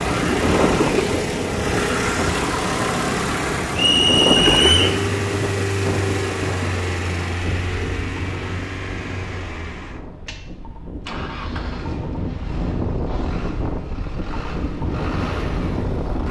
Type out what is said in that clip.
(no speech)